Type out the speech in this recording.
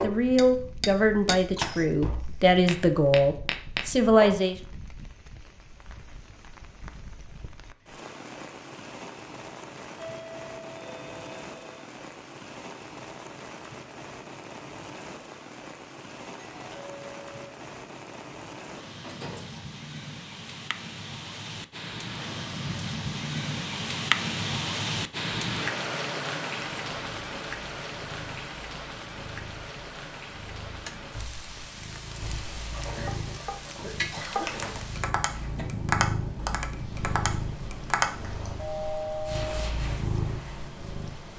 The real, governed by the true. That is the goal. Civilization.